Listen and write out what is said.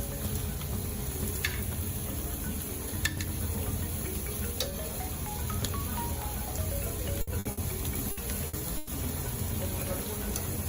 (no speech)